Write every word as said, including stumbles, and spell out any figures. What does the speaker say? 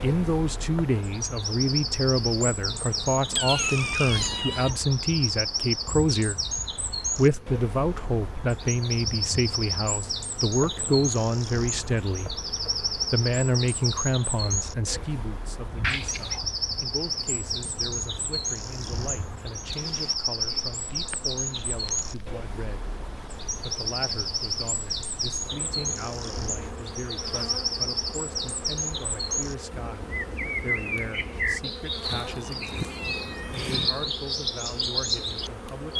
In those two days of really terrible weather, our thoughts often turned to absentees at Cape Crozier. With the devout hope that they may be safely housed, the work goes on very steadily. The men are making crampons and ski boots of the new style. In both cases, there was a flickering in the light and a change of color from deep orange-yellow to blood-red. But the latter was dominant. This fleeting hour of light was very pleasant, but of course depending on a clear sky. Very rare. Secret caches exist. And when articles of value are hidden in public